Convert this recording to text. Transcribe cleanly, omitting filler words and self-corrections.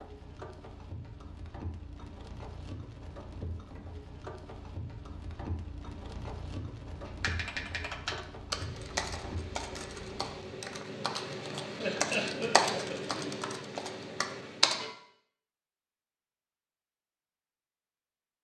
(no speech)